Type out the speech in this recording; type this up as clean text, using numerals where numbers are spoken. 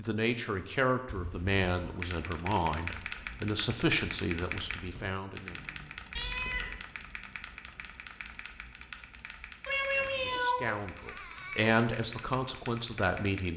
the nature and character of the man that was in her mind, and the sufficiency that was to be found in him. He was a scoundrel. And as the consequence of that meeting,